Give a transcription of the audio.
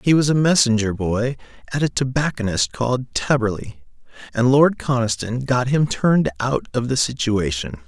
He was a messenger boy at a tobacconist called Taberley, and Lord Coniston got him turned out of the situation.